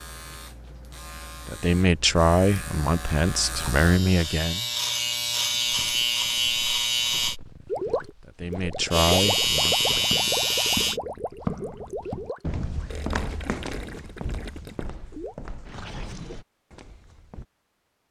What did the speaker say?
that they may try a month hence to marry me again. That they may try